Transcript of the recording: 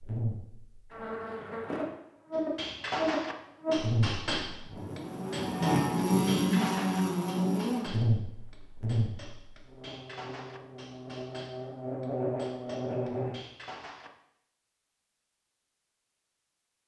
(no speech)